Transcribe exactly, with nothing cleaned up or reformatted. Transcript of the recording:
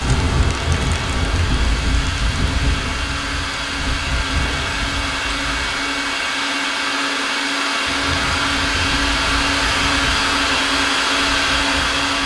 (no speech)